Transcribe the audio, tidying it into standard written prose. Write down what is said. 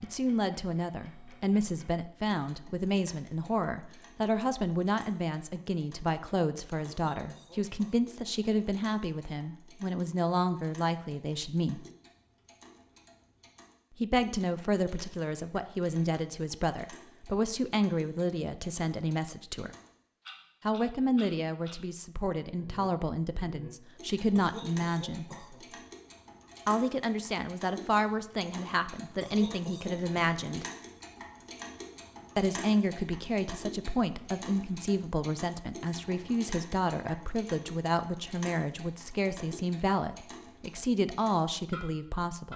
It soon led to another, and Mrs. Bennet found, with amazement and horror, that her husband would not advance a guinea to buy clothes for his daughter. She was convinced that she could have been happy with him when it was no longer likely they should meet. He begged to know further particulars of what he was indebted to his brother, but was too angry with Lydia to send any message to her. How Wickham and Lydia were to be supported in tolerable independence she could not imagine. All he could understand was that a far worse thing had happened than anything he could have imagined. That his anger could be carried to such a point of inconceivable resentment as to refuse his daughter a privilege without which her marriage would scarcely seem valid, exceeded all she could believe possible.